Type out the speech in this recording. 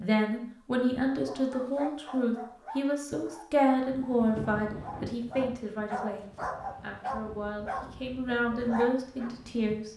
Then, when he understood the whole truth, he was so scared and horrified that he fainted right away. After a while, he came round and burst into tears.